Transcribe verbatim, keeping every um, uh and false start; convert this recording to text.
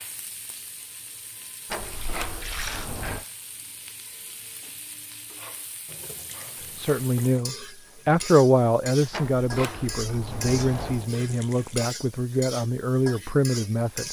Certainly knew. After a while, Edison got a bookkeeper whose vagrancies made him look back with regret on the earlier primitive method.